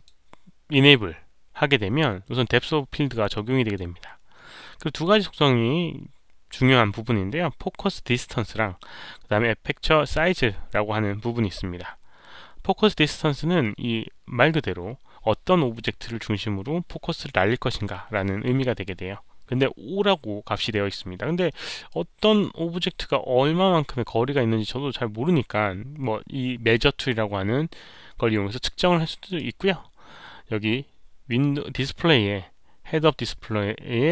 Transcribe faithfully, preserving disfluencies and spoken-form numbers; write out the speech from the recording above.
enable 하게 되면 우선 depth of field가 적용이 되게 됩니다. 그리고 두 가지 속성이 중요한 부분인데요. focus distance랑 그 다음에 aperture size라고 하는 부분이 있습니다. focus distance는 이 말 그대로 어떤 오브젝트를 중심으로 포커스를 날릴 것인가 라는 의미가 되게 돼요. 근데 오라고 값이 되어 있습니다. 근데 어떤 오브젝트가 얼마만큼의 거리가 있는지 저도 잘 모르니까 뭐 이 measure tool이라고 하는 걸 이용해서 측정을 할 수도 있고요. 여기 윈도우 디스플레이에 헤드업 디스플레이에